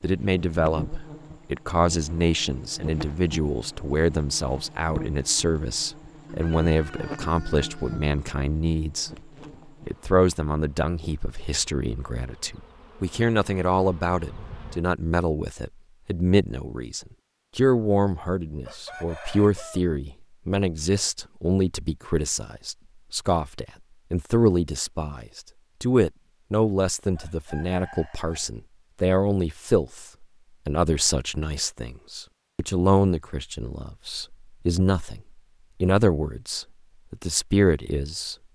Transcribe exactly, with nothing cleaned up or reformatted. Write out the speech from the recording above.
that it may develop. It causes nations and individuals to wear themselves out in its service, and when they have accomplished what mankind needs, it throws them on the dung heap of history and gratitude. We care nothing at all about it. Do not meddle with it. Admit no reason. Pure warm-heartedness or pure theory. Men exist only to be criticized, scoffed at, and thoroughly despised. To it, no less than to the fanatical parson, they are only filth and other such nice things, which alone the Christian loves, is nothing. In other words, that the spirit is